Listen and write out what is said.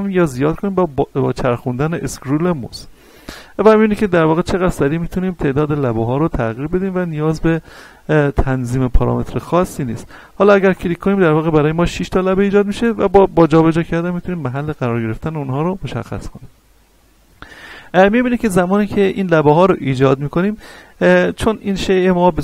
یا زیاد کنیم با چرخوندن اسکرول موس. و می‌بینید که در واقع چقدر سریع میتونیم تعداد لبه ها رو تغییر بدیم و نیاز به تنظیم پارامتر خاصی نیست. حالا اگر کلیک کنیم در واقع برای ما 6 تا لبه ایجاد میشه و با جابجا کردن میتونیم محل قرار گرفتن اونها رو مشخص کنیم. می‌بینید که زمانی که این لبه ها رو ایجاد میکنیم، چون این شیء ما